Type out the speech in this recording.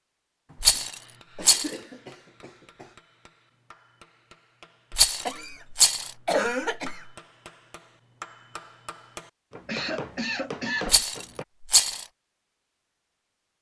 (no speech)